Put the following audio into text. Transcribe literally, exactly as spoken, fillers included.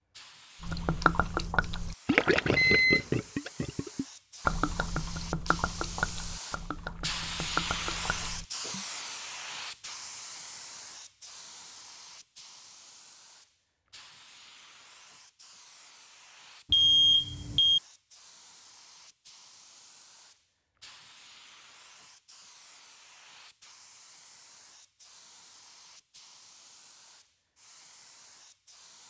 (no speech)